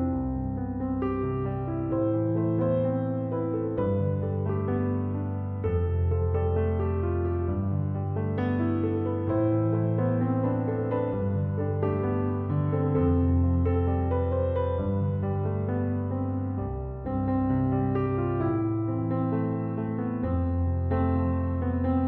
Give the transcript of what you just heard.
(no speech)